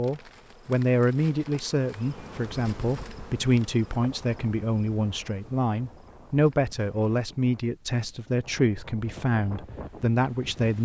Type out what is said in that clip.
Or, when they are immediately certain, for example, between 2 points there can be only one straight line, no better or less immediate test of their truth can be found than that which they